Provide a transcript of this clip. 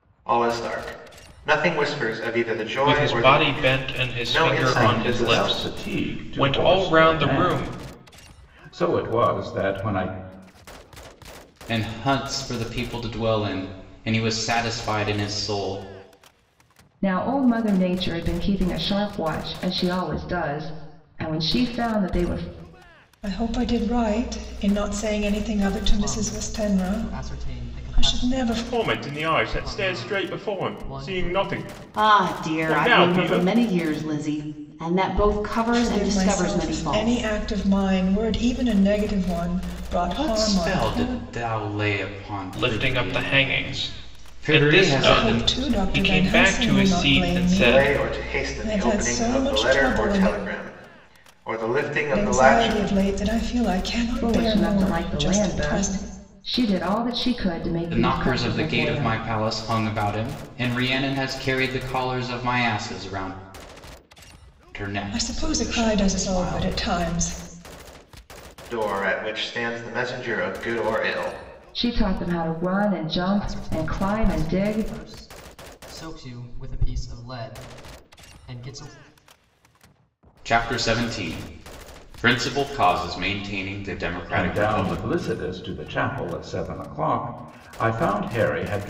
All is dark. Nothing whispers of either the joy or the... With his body bent and his finger on his lips, went all round the room. So it was that when I... And hunts for the people to dwell in, and he was satisfied in his soul. Now Old Mother Nature had been keeping a sharp watch, as she always does, and when she found that they were... I hope I did right in not saying anything other to Mrs. Westenra. I should never... Torment in the eyes that stared straight before him, seeing nothing. Ah, dear, I've known her for many years, Lizzie, and that both covers and discovers many faults. Any act of mine, were it even a negative one, brought harm on. What spell did thou lay upon lifting up the hangings? At this instant, he came back to his seat and said, or to hasten the opening of the letter or telegram, or the lifting of the latch. Of late that I feel I cannot bear more just at present. She did all that she could to make the knockers of the gate of my palace hung about him, and Rhiannon has carried the collars of my asses around her neck. I suppose a cry does us all good at times. Door at which stands the messenger of good or ill. She taught them how to run and jump and climb and dig. Soaks you with a piece of lead and gets a... Chapter 17. Principal causes maintaining the democratic... And down with Lycidas to the chapel at 7 o'clock, I found Harry had